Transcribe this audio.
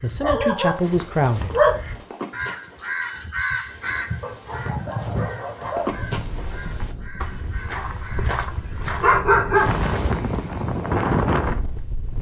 The cemetery chapel was crowded.